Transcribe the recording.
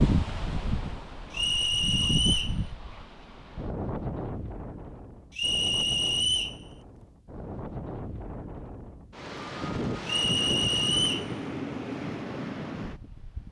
(no speech)